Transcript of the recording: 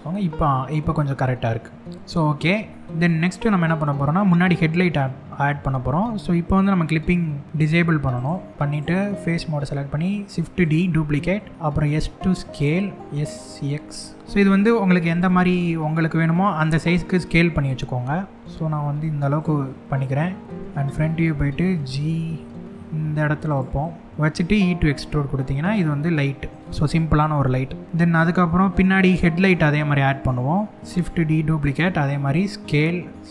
இப்போ கொஞ்சம் கரெக்டாக இருக்குது. ஸோ ஓகே, தென் நெக்ஸ்ட்டு நம்ம என்ன பண்ண போகிறோம்னா முன்னாடி ஹெட்லைட் ஆட் பண்ண போகிறோம். ஸோ இப்போ வந்து நம்ம கிளிப்பிங் டிசேபிள் பண்ணிவிட்டு ஃபேஸ் மோடை செலக்ட் பண்ணி Shift D டூப்ளிகேட், அப்புறம் S to scale SX. So இது வந்து உங்களுக்கு எந்த மாதிரி உங்களுக்கு வேணுமோ அந்த சைஸ்க்கு ஸ்கேல் பண்ணி வச்சுக்கோங்க. ஸோ நான் வந்து இந்த அளவுக்கு பண்ணிக்கிறேன். அண்ட் ஃப்ரண்ட் வியூ போய்ட்டு G இந்த இடத்துல வைப்போம். வச்சுட்டு E to எக்ஸ்ட்ரூட் கொடுத்தீங்கன்னா இது வந்து லைட். ஸோ சிம்பிளான ஒரு லைட். தென் அதுக்கப்புறம் பின்னாடி ஹெட்லைட் அதே மாதிரி ஆட் பண்ணுவோம். Shift D டூப்ளிகேட், அதே மாதிரி ஸ்கேல்